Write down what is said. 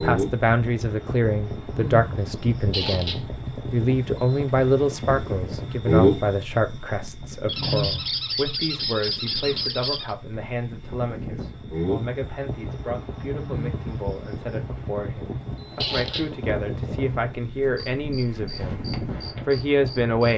Past the boundaries of the clearing, the darkness deepened again, relieved only by little sparkles given off by the sharp crests of coral. With these words he placed the double cup in the hands of Telemachus, while Megapenthes brought the beautiful mixing bowl and set it before him. "I have my crew together to see if I can hear any news of him, for he has been away